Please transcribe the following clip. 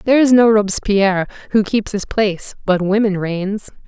There is no Robespierre who keeps his place, but women reigns.